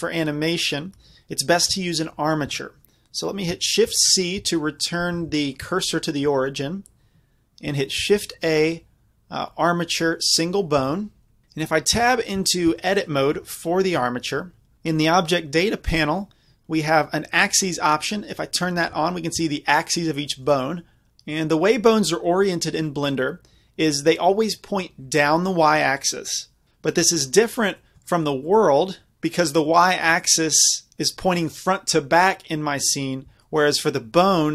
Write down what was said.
For animation, it's best to use an armature. So let me hit Shift-C to return the cursor to the origin, and hit Shift-A, armature single bone. And if I tab into edit mode for the armature, in the object data panel, we have an axes option. If I turn that on, we can see the axes of each bone. And the way bones are oriented in Blender is they always point down the y-axis. But this is different from the world because the y-axis is pointing front to back in my scene, whereas for the bone,